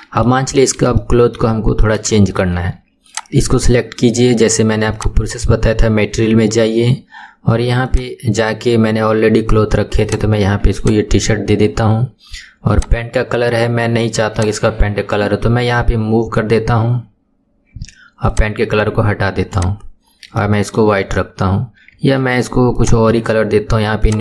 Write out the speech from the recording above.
अब मान चलिए इसका अब क्लॉथ को हमको थोड़ा चेंज करना है। इसको सिलेक्ट कीजिए, जैसे मैंने आपको प्रोसेस बताया था। मटेरियल में जाइए और यहाँ पे जाके मैंने ऑलरेडी क्लॉथ रखे थे, तो मैं यहाँ पे इसको ये टी शर्ट दे देता हूँ। और पैंट का कलर है, मैं नहीं चाहता कि इसका पैंट का कलर हो, तो मैं यहाँ पे मूव कर देता हूँ और पैंट के कलर को हटा देता हूँ और मैं इसको वाइट रखता हूँ, या मैं इसको कुछ और ही कलर देता हूँ। यहाँ पे